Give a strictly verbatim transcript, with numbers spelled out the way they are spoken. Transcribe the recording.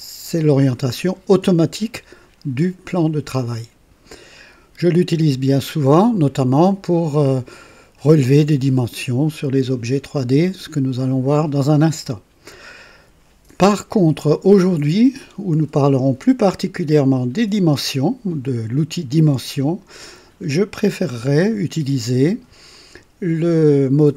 C'est l'orientation automatique du plan de travail. Je l'utilise bien souvent, notamment pour euh, relever des dimensions sur les objets trois D, ce que nous allons voir dans un instant. Par contre, aujourd'hui, où nous parlerons plus particulièrement des dimensions, de l'outil dimension, je préférerais utiliser le mode